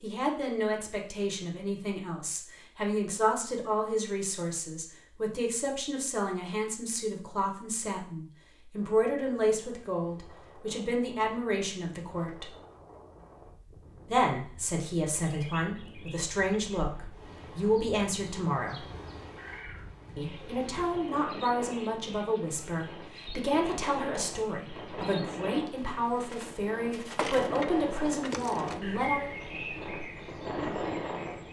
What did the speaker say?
He had then no expectation of anything else, having exhausted all his resources, with the exception of selling a handsome suit of cloth and satin, embroidered and laced with gold, which had been the admiration of the court. "Then," said he of Saint-Antoine, with a strange look, "you will be answered tomorrow." In a tone not rising much above a whisper, began to tell her a story of a great and powerful fairy who had opened a prison wall and let out